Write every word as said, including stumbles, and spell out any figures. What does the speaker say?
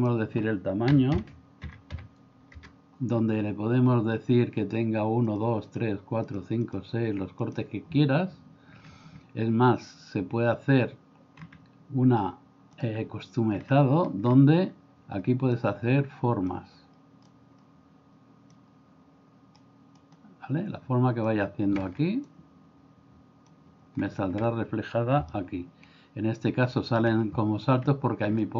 Podemos decir el tamaño, donde le podemos decir que tenga uno, dos, tres, cuatro, cinco, seis, los cortes que quieras. Es más, se puede hacer una eh, customizado, donde aquí puedes hacer formas, ¿vale? La forma que vaya haciendo aquí me saldrá reflejada aquí. En este caso salen como saltos porque hay muy poco.